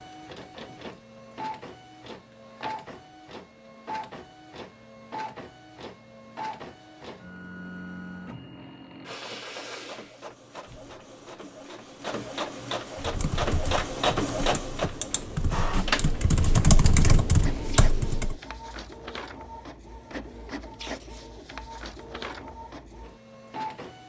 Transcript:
(no speech)